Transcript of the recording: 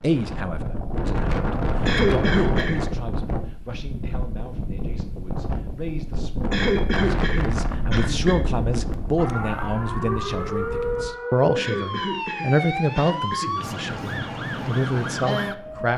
Aid, however, to police tribesmen rushing pell-mell from the adjacent woods raised the small and with shrill clamours bore them in their arms within the sheltering thickets. We're all shivering, and everything about them seems to shiver. The river itself,